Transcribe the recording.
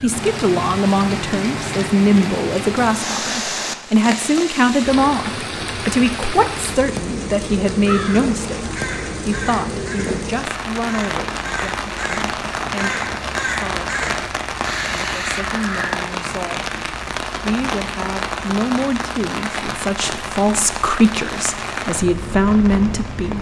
He skipped along among the turnips as nimble as a grasshopper, and had soon counted them all. But to be quite certain that he had made no mistake, he thought he would just run over and with a certain resolve. He would have no more dealings with such false creatures as he had found men to be.